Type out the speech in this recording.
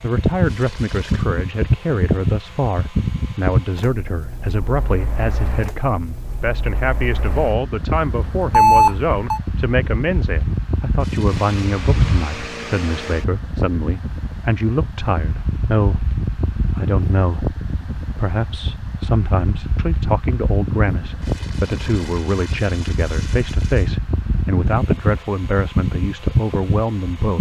The retired dressmaker's courage had carried her thus far. Now it deserted her as abruptly as it had come. Best and happiest of all, the time before him was his own to make amends in. "I thought you were binding your books tonight," said Miss Baker, suddenly, "and you looked tired." "Oh, I don't know. Perhaps, sometimes." Actually talking to old Grannis, but the two were really chatting together, face to face, and without the dreadful embarrassment that used to overwhelm them both.